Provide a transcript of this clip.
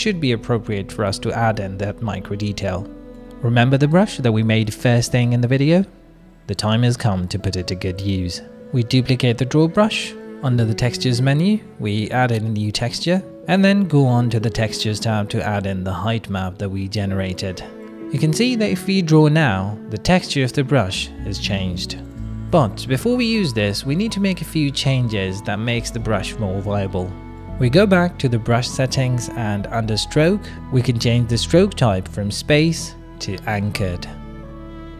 should be appropriate for us to add in that micro detail. Remember the brush that we made first thing in the video? The time has come to put it to good use. We duplicate the draw brush. Under the textures menu, we add in a new texture and then go on to the textures tab to add in the height map that we generated. You can see that if we draw now, the texture of the brush is changed. But before we use this, we need to make a few changes that makes the brush more viable. We go back to the brush settings and under stroke, we can change the stroke type from space to anchored.